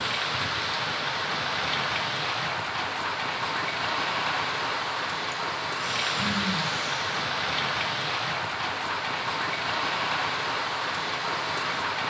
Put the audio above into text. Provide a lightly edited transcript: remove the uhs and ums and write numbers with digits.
(no speech)